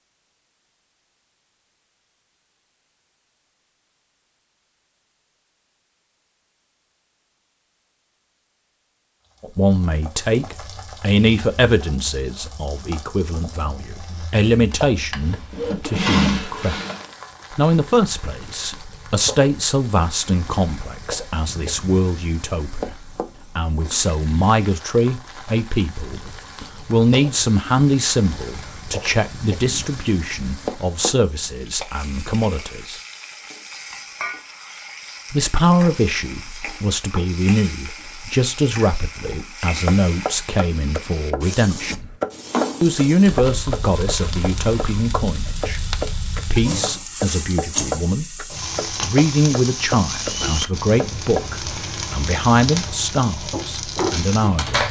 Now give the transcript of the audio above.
One may take any for evidences of equivalent value, a limitation to human credit. Now, in the first place, a state so vast and complex as this world utopia, and with so migratory a people, will need some handy symbol to check the distribution of services and commodities. This power of issue was to be renewed just as rapidly as the notes came in for redemption. It was the universal goddess of the utopian coinage, peace as a beautiful woman, reading with a child out of a great book, and behind them stars and an hourglass.